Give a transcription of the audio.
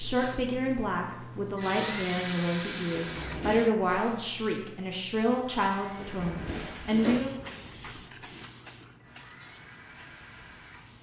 short figure in black, with the light hair and the rosy ears, uttered a wild shriek in a shrill child's tones, and knew